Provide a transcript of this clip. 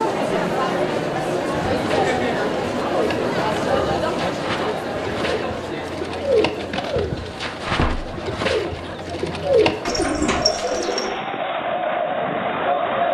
(no speech)